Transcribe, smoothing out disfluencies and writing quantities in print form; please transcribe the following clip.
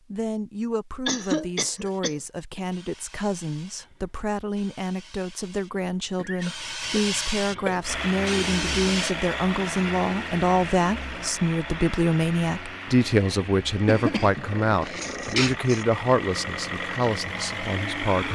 Then you approve of these stories of candidates' cousins, the prattling anecdotes of their grandchildren, these paragraphs narrating the doings of their uncles-in-law, and all that, sneered the bibliomaniac. Details of which had never quite come out, had indicated a heartlessness and callousness upon his part